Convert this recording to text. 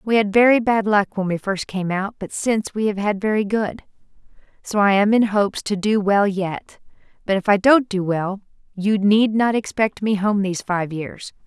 We had very bad luck when we first came out, but since we have had very good. So I am in hopes to do well yet. But if I don't do well, you need not expect me home these 5 years.